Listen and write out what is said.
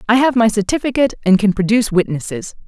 I have my certificate and can produce witnesses.